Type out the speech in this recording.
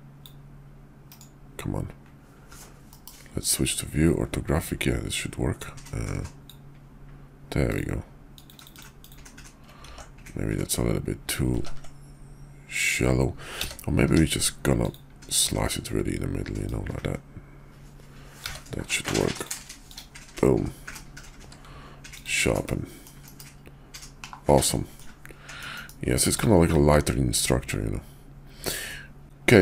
Come on. Let's switch to view orthographic. Yeah, this should work. There we go. Maybe that's a little bit too shallow. Or maybe we're just gonna slice it really in the middle, you know, like that. That should work. Boom. Sharpen. Awesome. Yes, it's kind of like a lighter in structure, you know.